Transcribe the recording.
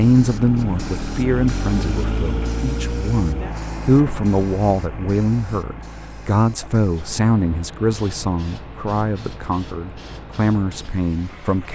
plains of the north with fear and frenzy were filled, each one who from the wall that wailing heard God's foe sounding his grisly song, cry of the conquered, clamorous pain from